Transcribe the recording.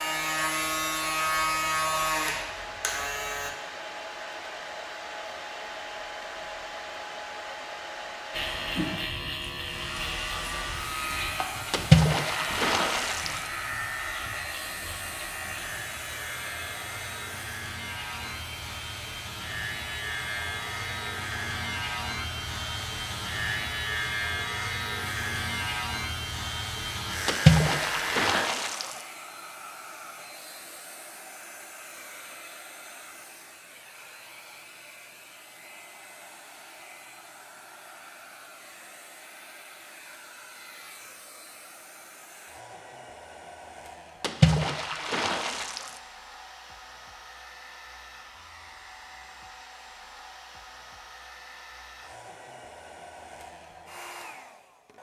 (no speech)